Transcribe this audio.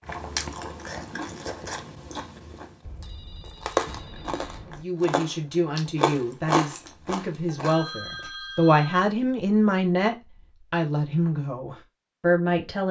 You would he should do unto you, that is, think of his welfare. Though I had him in my net, I let him go. Fur might tell